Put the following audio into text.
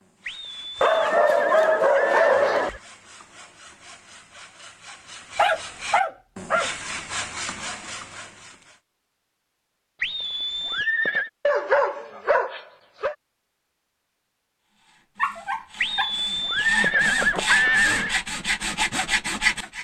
(no speech)